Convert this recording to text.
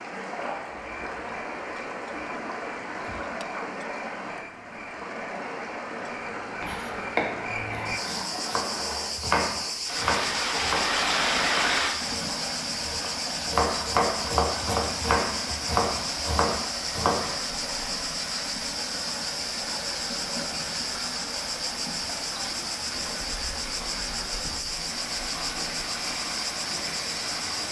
(no speech)